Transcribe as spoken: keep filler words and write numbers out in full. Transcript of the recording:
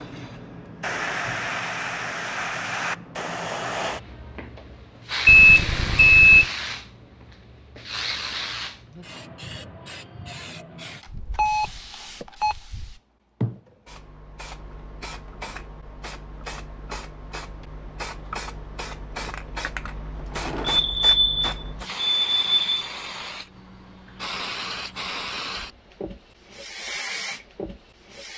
(no speech)